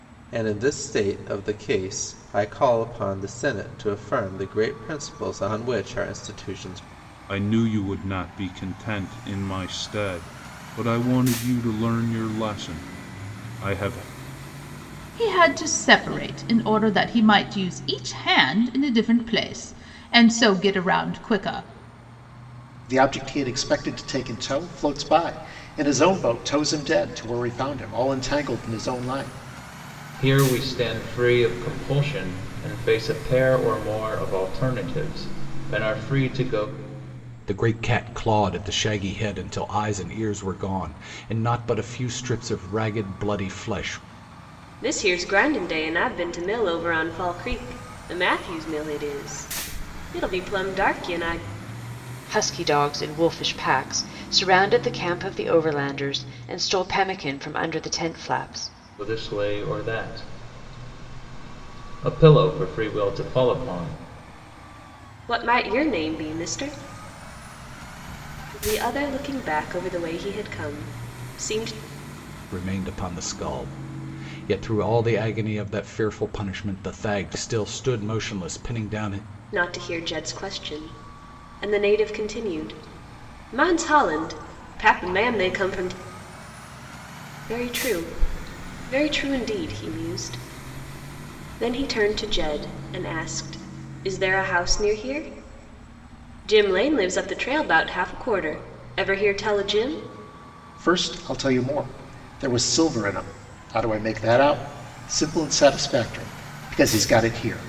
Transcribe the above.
And in this state of the case I call upon the Senate to affirm the great principles on which our institutions. I knew you would not be content in my stead, but I wanted you to learn your lesson. He had to separate in order that he might use each hand in a different place, and so get around quicker. The object he had expected to take in tow floats by, and his own boat tows him dead to where we found him, all entangled in his own line. Here we stand free of compulsion and face a pair or more of alternatives, and are free to go. The great cat clawed at the shaggy head until eyes and ears were gone, and not but a few strips of ragged, bloody flesh. This here's grinding day, and I've been to mill over on Fall Creek. The Matthews mill it is. It'll be plumb dark, and I... Husky dogs in wolfish packs surrounded the camp of the overlanders and stole pemmican from under the tent flaps. This way or that. A pillow for free will to fall upon. What might your name be, mister? The other, looking back over the way he had come, remained upon the skull. Yet through all the agony of that fearful punishment, the thag still stood motionless, pinning down it. Not to hear Jed's question, and the native continued. Mine's Holland. Pap and Mam, they come from... Very true. Very true indeed, he mused. Then he turned to Jed and asked, Is there a house near here? Jim Lane lives up the trail about half a quarter. Ever hear tell of Jim? First, I'll tell you more. There was silver in him. How do I make that out? Simple and satisfactory, because he's got it here.